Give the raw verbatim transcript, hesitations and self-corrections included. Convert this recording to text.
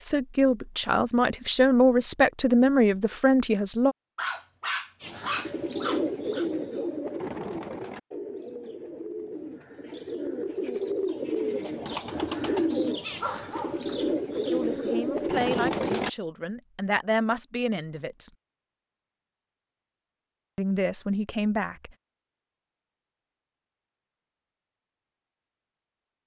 Sir Gilbert Charles might have shown more respect to the memory of the friend he has lost. Your little game of play like two children, and that there must be an end of it. This when he came back.